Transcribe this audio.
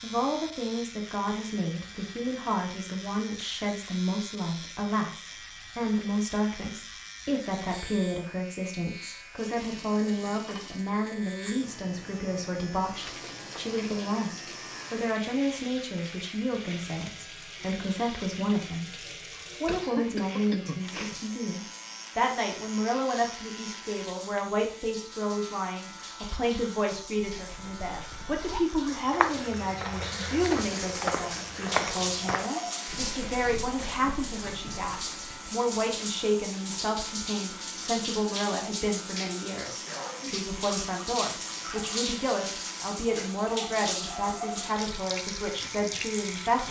Of all the things that God has made, the human heart is the one which sheds the most light, alas, and the most darkness. If at that period of her existence Cosette had fallen in love with a man in the least unscrupulous or debauched, she would have been wrong, for there are generous natures which yield themselves, and Cosette was one of them. What of woman's magnanimity is convenience. That night, when Marilla went up to the east gable, where a white-faced girl was lying, a plaintive voice greeted her from the bed. What do people who haven't any imagination do when they break their bones, do you suppose, Marilla? Mr. Barry, what has happened to her? She gasped, more white and shaken than the self-contained, sensible Marilla had been for many years. She was before the front door, which Ruby Gillis, albeit in mortal dread of the sad visitators with which said tree was infested,